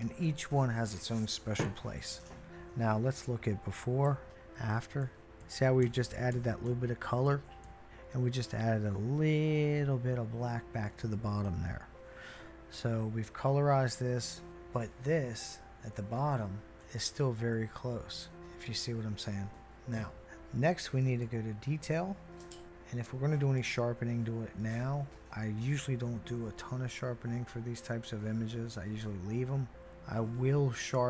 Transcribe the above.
and each one has its own special place. Now let's look at before, after. See how we just added that little bit of color, and we just added a little bit of black back to the bottom there. So we've colorized this, but this at the bottom is still very close, if you see what I'm saying. Now next we need to go to detail, and if we're going to do any sharpening, do it now. I usually don't do a ton of sharpening for these types of images. I usually leave them. I will sharpen